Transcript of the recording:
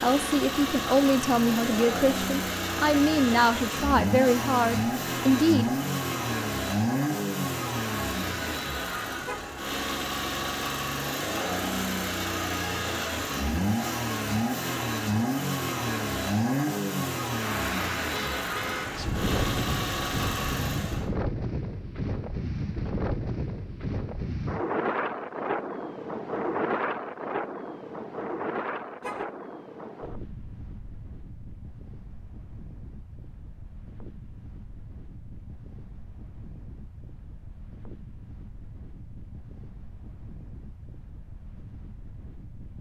Elsie, if you can only tell me how to be a Christian, I mean now to try very hard. Indeed.